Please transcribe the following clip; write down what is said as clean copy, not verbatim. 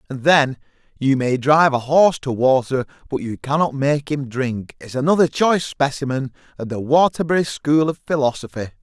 And then, you may drive a horse to water, but you cannot make him drink is another choice specimen of the Waterbury School of Philosophy.